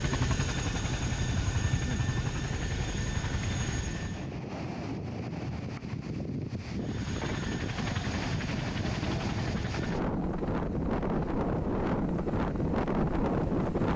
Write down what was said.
(no speech)